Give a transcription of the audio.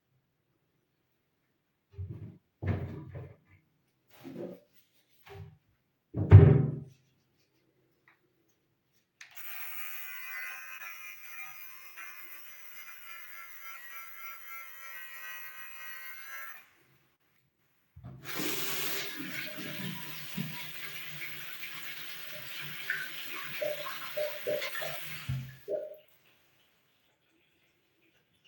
(no speech)